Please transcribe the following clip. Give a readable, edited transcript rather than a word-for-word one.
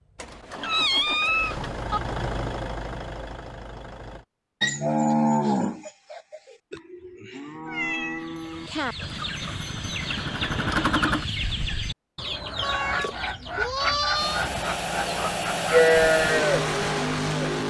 Cat.